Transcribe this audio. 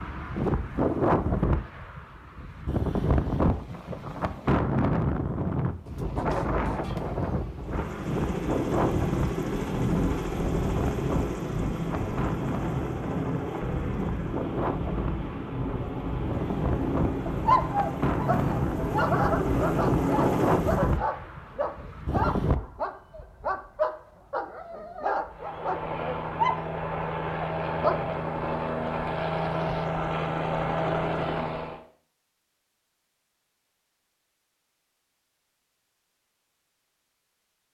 (no speech)